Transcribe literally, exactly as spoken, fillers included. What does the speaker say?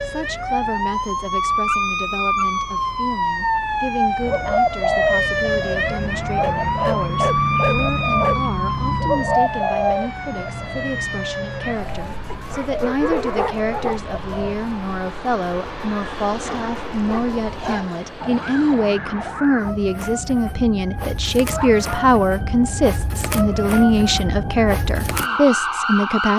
Such clever methods of expressing the development of feeling, giving good actors the possibility of demonstrating their powers, were and are often mistaken by many critics for the expression of character, so that neither do the characters of Lear, nor Othello, nor Falstaff, nor yet Hamlet in any way confirm the existing opinion that Shakespeare's power consists in the delineation of character, consists in the capacity